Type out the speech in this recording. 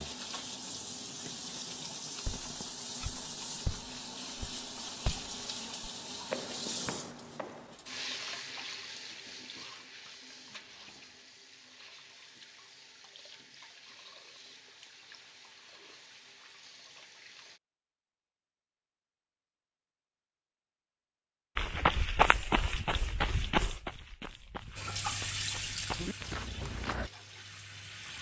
(no speech)